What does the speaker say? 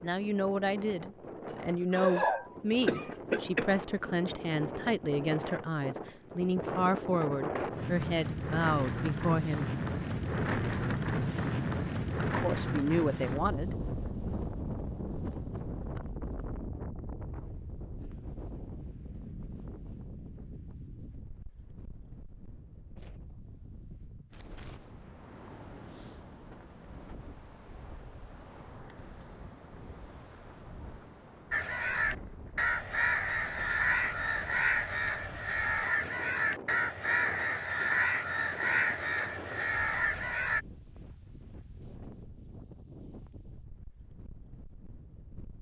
Now you know what I did. And you know me. She pressed her clenched hands tightly against her eyes, leaning far forward, her head bowed before him. Of course, we knew what they wanted.